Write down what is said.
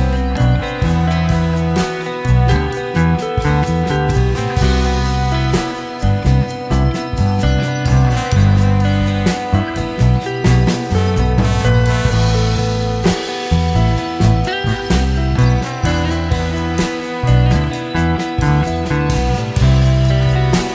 (no speech)